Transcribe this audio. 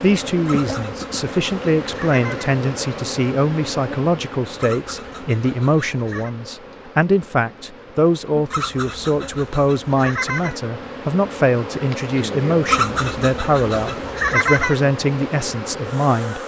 These two reasons sufficiently explain the tendency to see only psychological states in the emotional ones, and in fact, those authors who have sought to oppose mind to matter have not failed to introduce emotion into their parallel as representing the essence of mind.